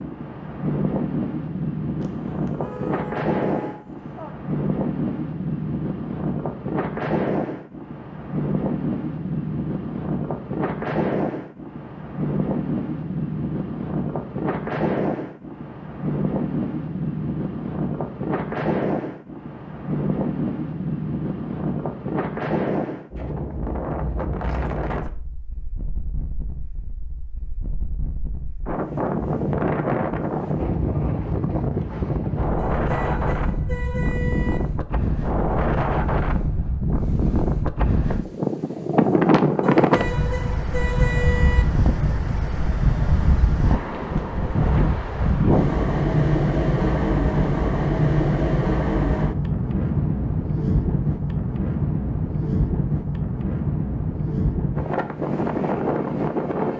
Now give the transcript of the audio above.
(no speech)